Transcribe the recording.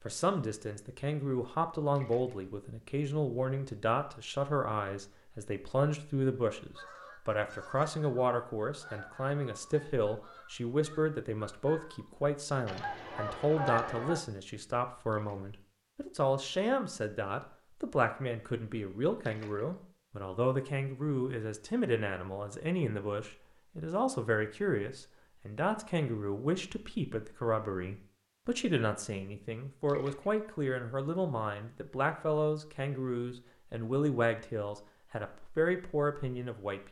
For some distance, the kangaroo hopped along boldly, with an occasional warning to Dot to shut her eyes as they plunged through the bushes. But after crossing a watercourse and climbing a stiff hill, she whispered that they must both keep quite silent, and told Dot to listen as she stopped for a moment. "But it's all a sham," said Dot. "The black man couldn't be a real kangaroo." But although the kangaroo is as timid an animal as any in the bush, it is also very curious, and Dot's kangaroo wished to peep at the corroboree. But she did not say anything, for it was quite clear in her little mind that blackfellows, kangaroos, and willy wagtails had a very poor opinion of white people.